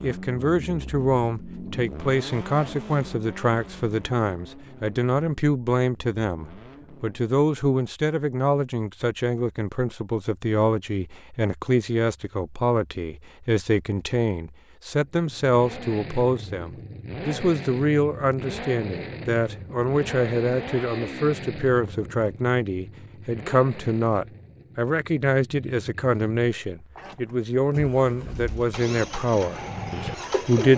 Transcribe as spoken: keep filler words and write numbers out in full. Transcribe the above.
If conversions to Rome take place in consequence of the tracts for the times, I do not impute blame to them, but to those who, instead of acknowledging such Anglican principles of theology and ecclesiastical polity as they contain, set themselves to oppose them. This was the real understanding that, on which I had acted on the first appearance of Tract ninety, had come to naught. I recognized it as a condemnation. It was the only one that was in their power, who did